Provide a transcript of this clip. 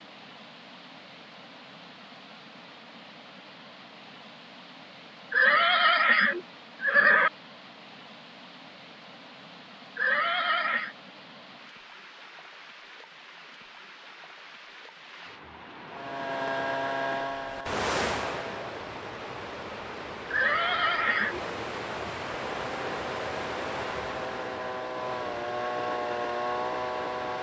(no speech)